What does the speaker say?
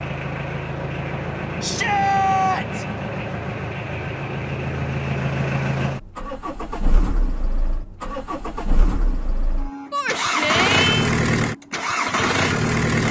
Shit! Poor Shane!